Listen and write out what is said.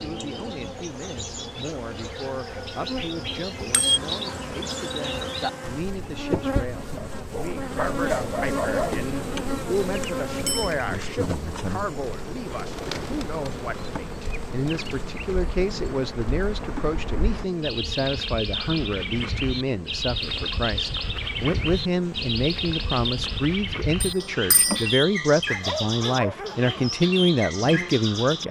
He would be only a few minutes more before up he would jump once more, face the ground, lean at the ship's rail. We harbored a viper who meant to destroy our ship, cargo, and leave us who knows what fate. And in this particular case, it was the nearest approach to anything that would satisfy the hunger of these two men to suffer for Christ. Went with him in making the promise, breathed into the church the very breath of divine life, and are continuing that life-giving work